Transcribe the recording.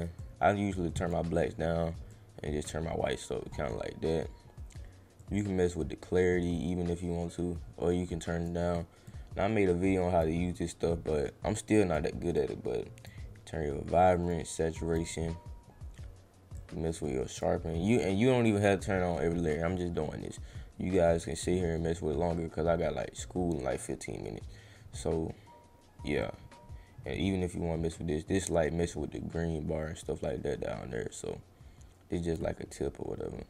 I usually turn my blacks down and just turn my whites, so kind of like that. You can mess with the clarity even if you want to, or you can turn it down. Now, I made a video on how to use this stuff, but I'm still not that good at it. But turn your vibrant, saturation, mess with your sharpen. You don't even have to turn on every layer. I'm just doing this. You guys can sit here and mess with it longer because I got like school in like 15 minutes. So yeah, and even if you want to mess with this like mess with the green bar and stuff like that down there. So it's just like a tip or whatever.